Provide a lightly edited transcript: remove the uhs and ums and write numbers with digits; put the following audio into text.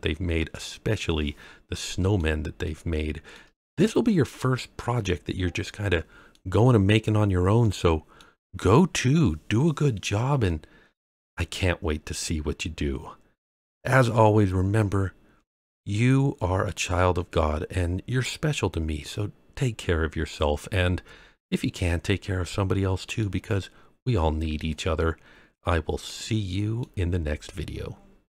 they've made, especially the snowmen that they've made. This will be your first project that you're just kind of going and making on your own. So go to, do a good job, and I can't wait to see what you do. As always, remember, you are a child of God and you're special to me. So take care of yourself. And if you can, take care of somebody else too, because we all need each other. I will see you in the next video.